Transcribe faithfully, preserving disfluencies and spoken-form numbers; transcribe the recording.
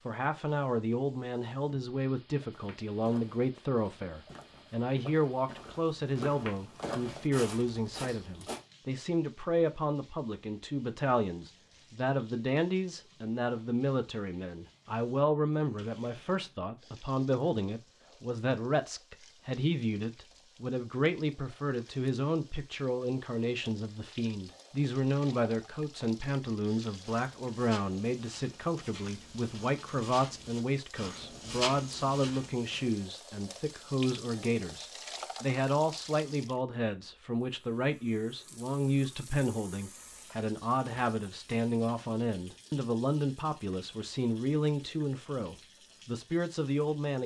For half an hour the old man held his way with difficulty along the great thoroughfare, and I here walked close at his elbow through fear of losing sight of him. They seemed to prey upon the public in two battalions, that of the dandies and that of the military men. I well remember that my first thought, upon beholding it, was that Retzk, had he viewed it, would have greatly preferred it to his own pictorial incarnations of the fiend. These were known by their coats and pantaloons of black or brown, made to sit comfortably, with white cravats and waistcoats, broad solid-looking shoes, and thick hose or gaiters. They had all slightly bald heads, from which the right ears, long used to pen-holding, had an odd habit of standing off on end, and of a London populace were seen reeling to and fro. The spirits of the old man